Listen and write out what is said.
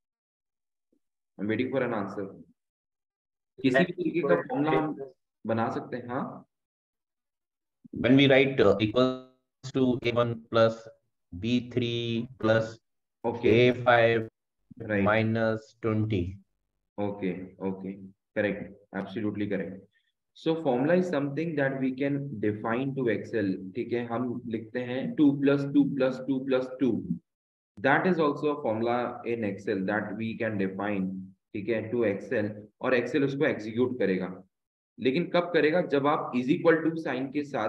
I'm waiting for an answer. किसी भी तरीके का फॉर्मूला हम बना सकते हैं. हाँ, when we write equals to a1 plus b3 plus a5 right minus 20. Okay, correct, absolutely correct. So formula is something that we can define to Excel. ठीक है, हम लिखते हैं 2 plus 2 plus 2 plus 2. That is also a formula in Excel that we can define. ठीक है, to Excel, और Excel उसको execute करेगा. लेकिन कब करेगा? जब आप is equal to साइन के साथ